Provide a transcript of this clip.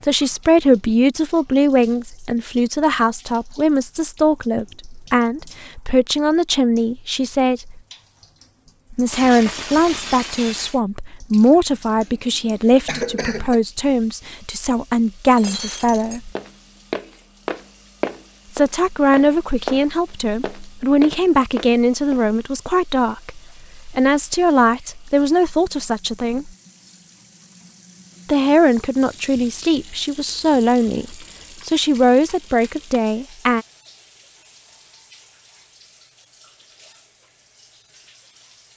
So she spread her beautiful blue wings and flew to the housetop where Mr. Stork lived, and, perching on the chimney, she said, Miss Heron flounced back to her swamp, mortified because she had left it to propose terms to so ungallant a fellow. So Tuck ran over quickly and helped her, but when he came back again into the room it was quite dark, and as to a light, there was no thought of such a thing. The Heron could not truly sleep, she was so lonely, so she rose at break of day and